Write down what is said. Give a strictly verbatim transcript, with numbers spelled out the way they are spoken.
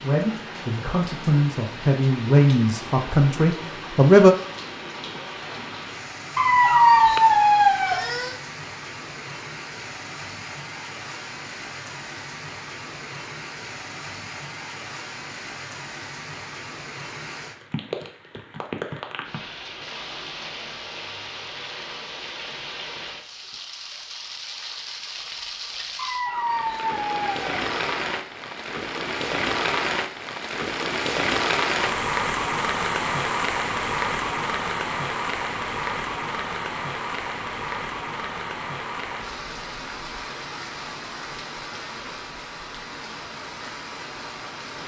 When, in consequence of heavy rains upcountry, a river